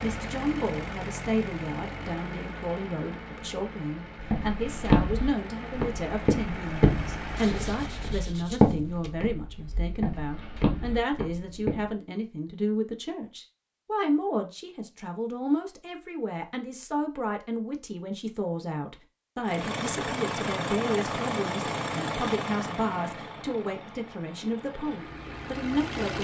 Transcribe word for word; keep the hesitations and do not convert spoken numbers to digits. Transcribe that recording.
Mister John Ball had a stable yard down near the Crawley Road at Short Lane, and his sow was known to have a litter of ten yearlings. And besides, there's another thing you're very much mistaken about, and that is that you haven't anything to do with the church. Why, Maude, she has travelled almost everywhere, and is so bright and witty when she thaws out. Besides, have disappeared to their various club rooms and public-house bars to await the declaration of the Pope. But enough like